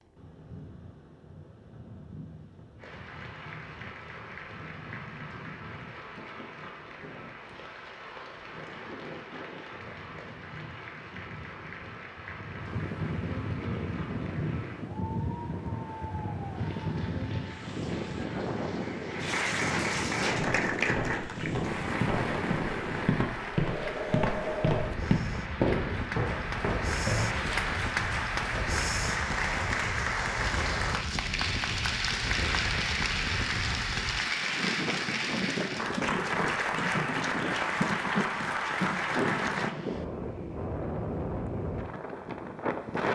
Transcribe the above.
(no speech)